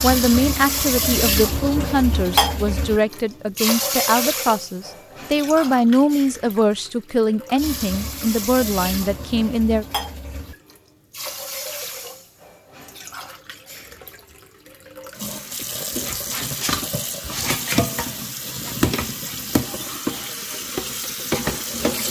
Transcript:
While the main activity of the plume hunters was directed against the albatrosses, they were by no means averse to killing anything in the bird line that came in their way.